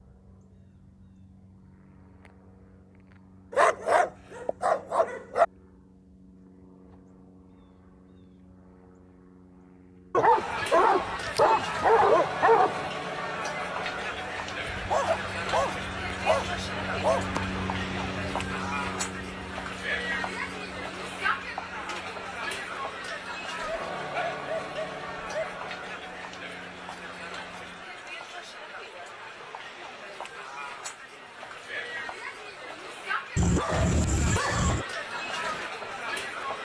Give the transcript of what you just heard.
(no speech)